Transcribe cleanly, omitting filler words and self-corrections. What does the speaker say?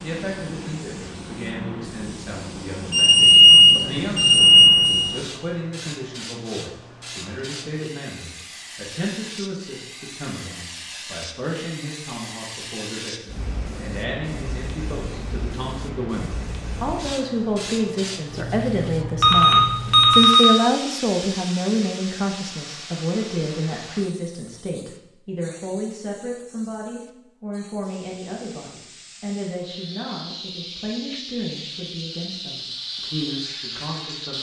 The effect of the ether began to extend itself to the other spectators. And a youngster, who was just quitting the condition of a boy, to enter the state of manhood, attempted to assist the termagant by flourishing his tomahawk before the victim, and adding his empty boast to the taunts of the women. All those who hold pre-existence are evidently of this mind, since they allow the soul to have no remaining consciousness of what it did in that pre-existent state, either wholly separate from body or informing any other body. And as they should not, it is plain experience would be against them. He is the conscious of